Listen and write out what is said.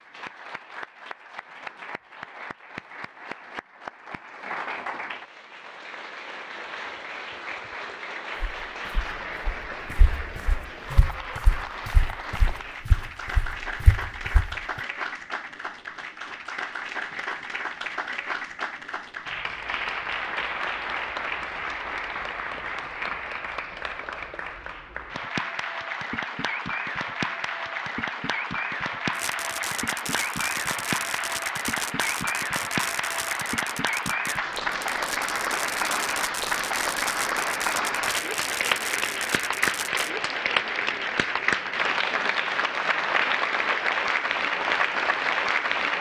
(no speech)